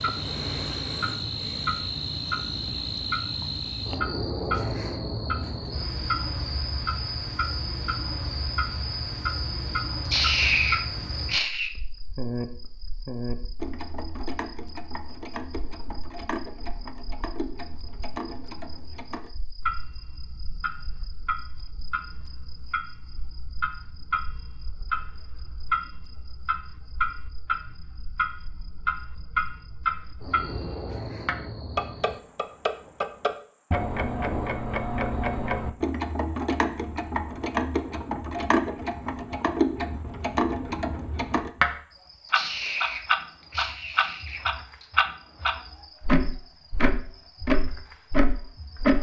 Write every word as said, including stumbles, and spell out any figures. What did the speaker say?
(no speech)